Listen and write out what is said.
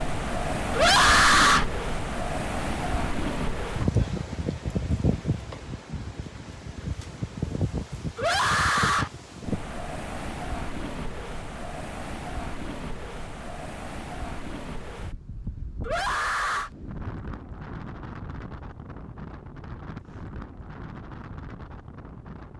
(no speech)